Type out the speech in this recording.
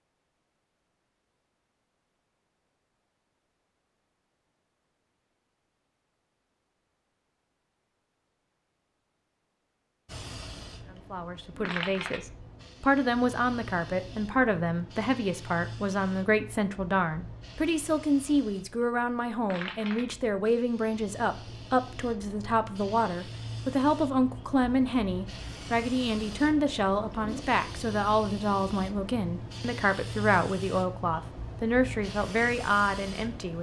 Flowers to put in the vases. Part of them was on the carpet, and part of them, the heaviest part, was on the great central darn. Pretty silken seaweeds grew around my home and reached their waving branches up towards the top of the water. With the help of Uncle Clem and Henny, Raggedy Andy turned the shell upon its back so that all of the dolls might look in, and the carpet throughout with the oilcloth. The nursery felt very odd and empty